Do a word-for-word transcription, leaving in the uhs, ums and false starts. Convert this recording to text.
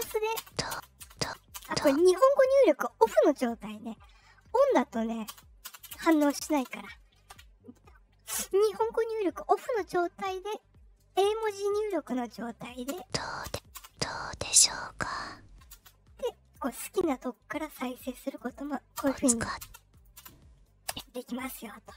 スで、あ、これ日本語入力オフの状態ね。オンだとね、反応しないから。日本語入力オフの状態で、英文字入力の状態で、どうで、どうでしょうか。で、こう好きなとこから再生することも、こういう風にできますよ、と。